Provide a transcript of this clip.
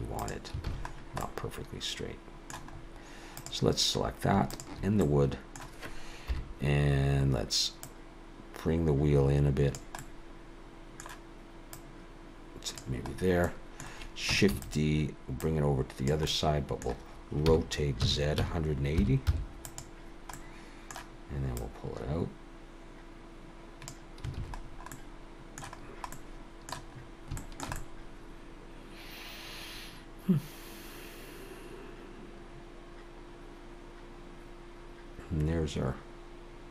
we want it not perfectly straight. So let's select that in the wood, and let's bring the wheel in a bit. Maybe there. Shift D, we'll bring it over to the other side, but we'll rotate Z 180, and then we'll pull it out. And there's our